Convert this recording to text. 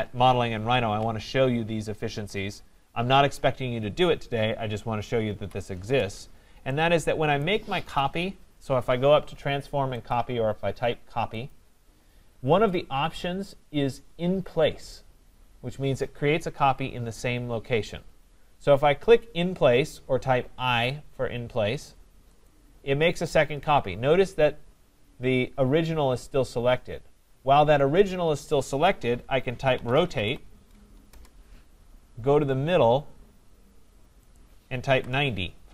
modeling in Rhino, I want to show you these efficiencies. I'm not expecting you to do it today. I just want to show you that this exists. And that is that when I make my copy, so if I go up to transform and copy, or if I type copy, one of the options is in place, which means it creates a copy in the same location. So if I click in place or type I for in place, it makes a second copy. Notice that the original is still selected. While that original is still selected, I can type rotate, go to the middle, and type 90.